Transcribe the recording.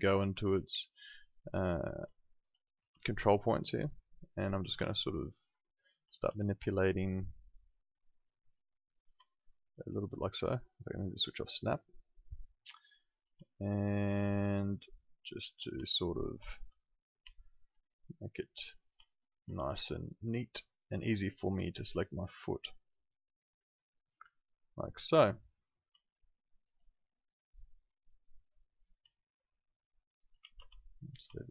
go into its control points here, and I'm just going to sort of start manipulating a little bit like so. I'm going to switch off snap, and just to sort of make it nice and neat and easy for me to select my foot, like so.